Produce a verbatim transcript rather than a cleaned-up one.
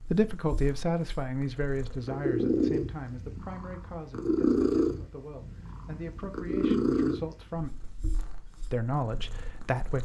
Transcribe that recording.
The difficulty of satisfying these various desires at the same time is the primary cause of the despotism of the will, and the appropriation which results from it. Their knowledge, that which